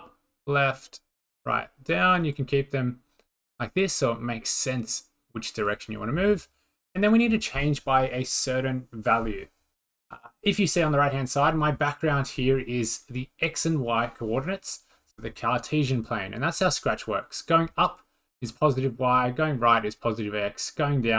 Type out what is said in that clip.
up, left, right, down. You can keep them like this so it makes sense which direction you want to move. And then we need to change by a certain value. If you see on the right hand side, my background here is the X and Y coordinates, so the Cartesian plane, and that's how Scratch works. Going up is positive Y, going right is positive X, going down